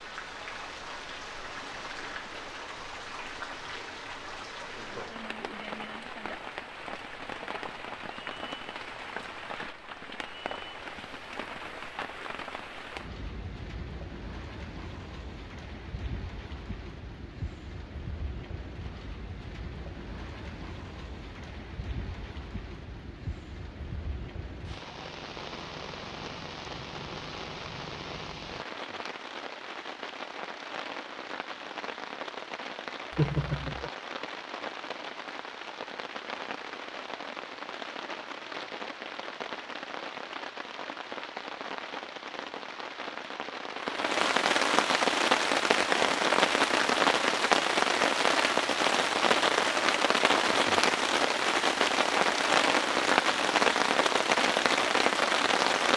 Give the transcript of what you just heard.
(no speech)